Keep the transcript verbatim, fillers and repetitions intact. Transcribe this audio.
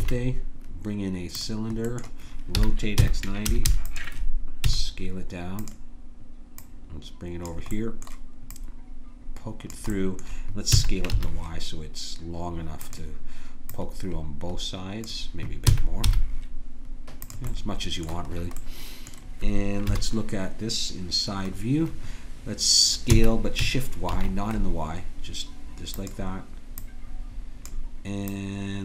Okay, bring in a cylinder, rotate X ninety, scale it down. Let's bring it over here, poke it through. Let's scale it in the Y so it's long enough to poke through on both sides, maybe a bit more, as much as you want really. And let's look at this in side view. Let's scale but shift Y, not in the Y, just just like that. And